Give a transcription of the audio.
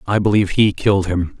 I believe he killed him.